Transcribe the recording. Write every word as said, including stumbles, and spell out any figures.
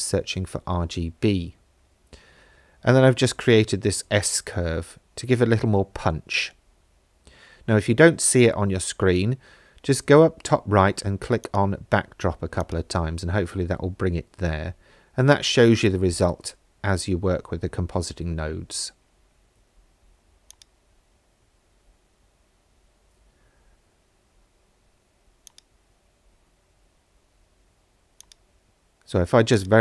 searching for R G B. And then I've just created this S-curve to give a little more punch. Now if you don't see it on your screen, just go up top right and click on backdrop a couple of times, and hopefully that will bring it there. And that shows you the result as you work with the compositing nodes. So if I just very